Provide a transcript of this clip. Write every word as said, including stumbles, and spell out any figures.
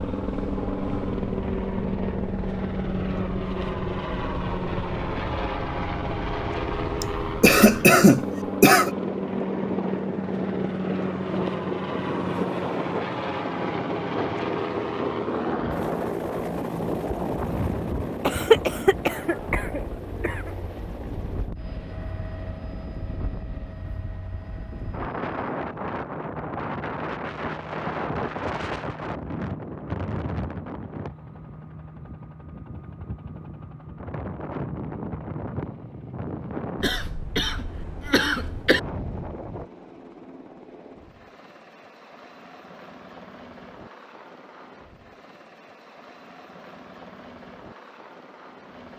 (no speech)